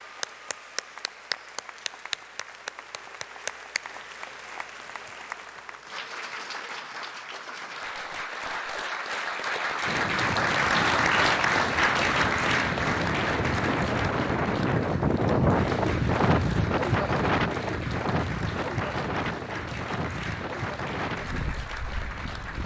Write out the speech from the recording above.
(no speech)